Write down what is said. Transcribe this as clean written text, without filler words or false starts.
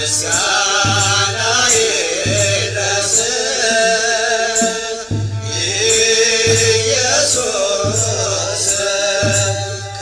(no speech)